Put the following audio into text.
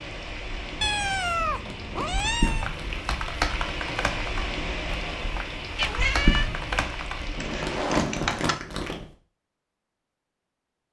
(no speech)